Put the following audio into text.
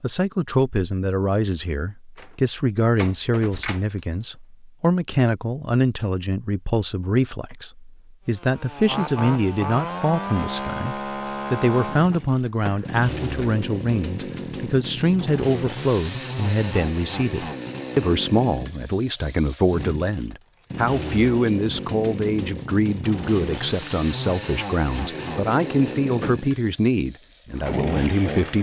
The psychotropism that arises here, disregarding serial significance, or mechanical, unintelligent, repulsive reflex, is that the fishes of India did not fall from the sky, that they were found upon the ground after torrential rains because streams had overflowed and had then receded. If or small, at least I can afford to lend. How few in this cold age of greed do good except on selfish grounds, but I can feel for Peter's need, and I will lend him $50.